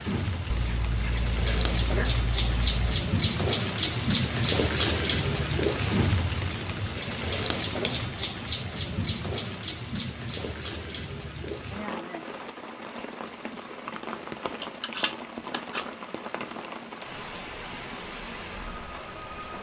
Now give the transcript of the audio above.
(no speech)